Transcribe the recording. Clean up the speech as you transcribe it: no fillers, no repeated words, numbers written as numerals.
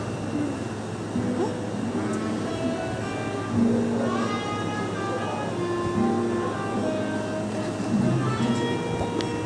(no speech)